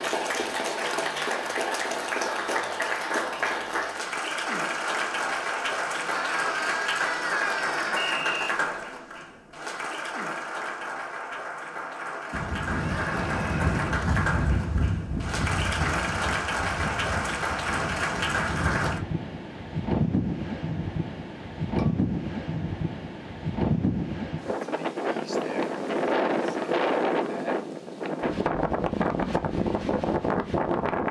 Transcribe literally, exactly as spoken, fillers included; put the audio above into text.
(no speech)